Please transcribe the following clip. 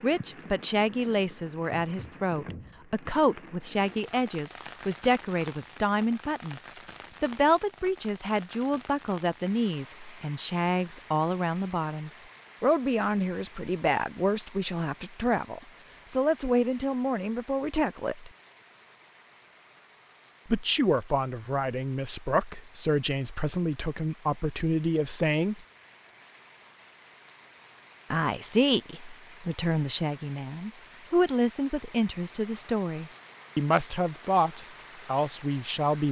Rich but shaggy laces were at his throat. A coat with shaggy edges was decorated with diamond buttons. The velvet breeches had jeweled buckles at the knees, and shags all around the bottoms. "Road beyond here is pretty bad. Worst we shall have to travel. So let's wait until morning before we tackle it." "But you are fond of riding, Miss Brooke," Sir James presently took an opportunity of saying. "I see," returned the shaggy man, who had listened with interest to the story. "We must have thought, else we shall be